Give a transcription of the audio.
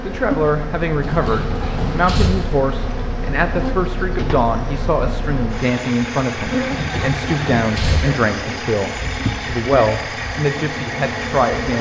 The traveller, having recovered, mounted his horse, and at the first streak of dawn he saw a stream dancing in front of him, and stooped down and drank his fill. The well, and the gipsies had to try again.